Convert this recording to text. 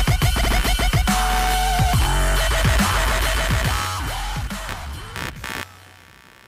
(no speech)